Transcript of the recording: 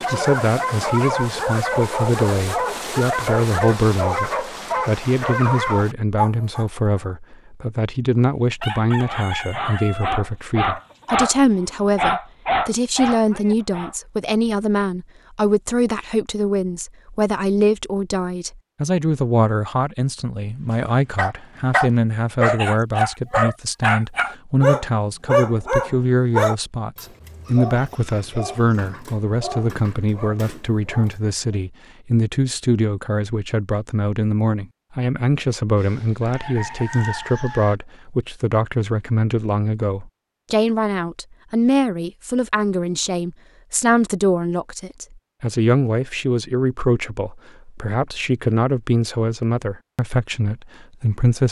He said that, as he was responsible for the delay, he ought to bear the whole burden of it, that he had given his word and bound himself forever, but that he did not wish to bind Natasha and gave her perfect freedom. I determined, however, that if she learned the new dance with any other man, I would throw that hope to the winds, whether I lived or died. As I drew the water hot instantly, my eye caught, half in and half out of the wire basket beneath the stand, one of the towels covered with peculiar yellow spots. In the back with us was Werner, while the rest of the company were left to return to the city, in the 2 studio cars which had brought them out in the morning. I am anxious about him and glad he is taking this trip abroad, which the doctors recommended long ago. Jane ran out, and Mary, full of anger and shame, slammed the door and locked it. As a young wife she was irreproachable. Perhaps she could not have been so as a mother, affectionate, than Princess